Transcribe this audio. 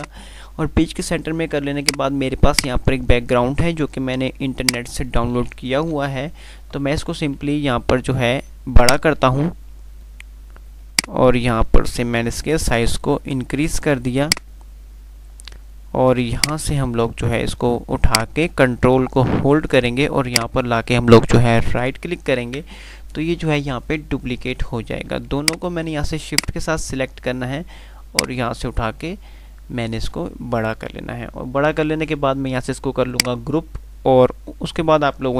और पेज के सेंटर में कर लेने के बाद मेरे पास यहाँ पर एक बैकग्राउंड है जो कि मैंने इंटरनेट से डाउनलोड किया हुआ है। तो मैं इसको सिंपली यहाँ पर जो है बड़ा करता हूँ और यहाँ पर से मैंने इसके साइज़ को इंक्रीज़ कर दिया और यहाँ से हम लोग जो है इसको उठा के कंट्रोल को होल्ड करेंगे और यहाँ पर लाके हम लोग जो है राइट क्लिक करेंगे तो ये जो है यहाँ पे डुप्लीकेट हो जाएगा। दोनों को मैंने यहाँ से शिफ्ट के साथ सिलेक्ट करना है और यहाँ से उठा के मैंने इसको बड़ा कर लेना है और बड़ा कर लेने के बाद मैं यहाँ से इसको कर लूँगा ग्रुप और उसके बाद आप लोगों